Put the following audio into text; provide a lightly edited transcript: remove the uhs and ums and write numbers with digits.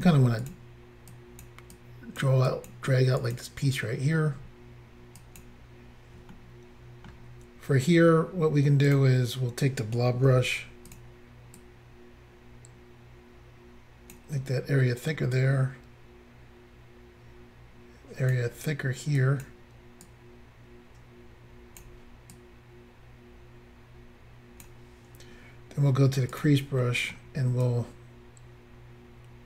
kind of want to drag out like this piece right here. For here, what we can do is we'll take the blob brush, make that area thicker there, area thicker here. Then we'll go to the crease brush and we'll